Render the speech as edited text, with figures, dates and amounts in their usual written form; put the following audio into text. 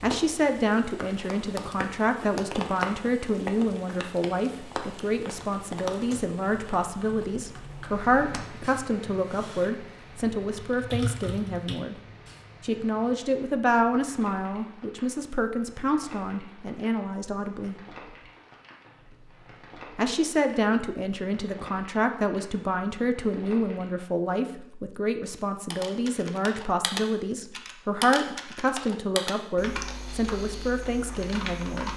As she sat down to enter into the contract that was to bind her to a new and wonderful life, with great responsibilities and large possibilities, her heart, accustomed to look upward, sent a whisper of thanksgiving heavenward. She acknowledged it with a bow and a smile, which Mrs. Perkins pounced on and analyzed audibly. As she sat down to enter into the contract that was to bind her to a new and wonderful life, with great responsibilities and large possibilities, her heart, accustomed to look upward, sent a whisper of thanksgiving heavenward.